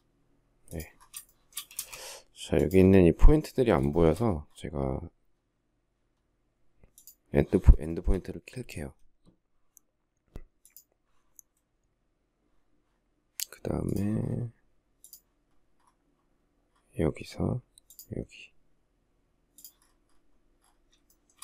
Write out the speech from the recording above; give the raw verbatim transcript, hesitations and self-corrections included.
네. 자, 여기 있는 이 포인트들이 안 보여서 제가 엔드, 엔드 포인트를 클릭해요. 그 다음에 여기서 여기